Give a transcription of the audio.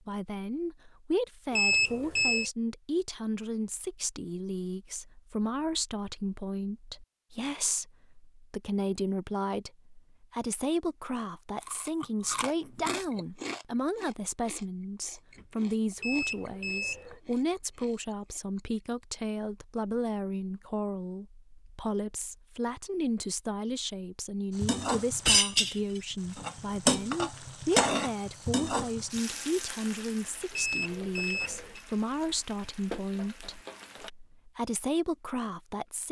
By then, we had fared 4,860 leagues from our starting point. "Yes," the Canadian replied. "A disabled craft that's sinking straight down." Among other specimens from these waterways, our nets brought up some peacock-tailed Flabellarian coral, polyps flattened into stylish shapes and unique to this part of the ocean. By then, we had fared 4,860 leagues from our starting point. "A disabled craft that's